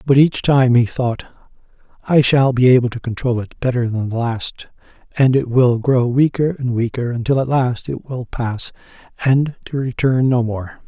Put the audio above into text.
But each time he thought, I shall be able to control it better than the last, and it will grow weaker and weaker until at last it will pass, and to return no more.